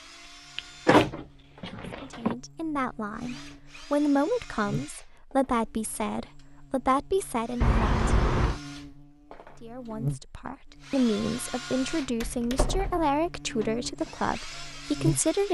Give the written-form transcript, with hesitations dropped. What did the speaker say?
Contained in that line. When the moment comes, let that be said. Let that be said in that. Dear wants to part. The means of introducing Mr. Alaric Tudor to the club, he considered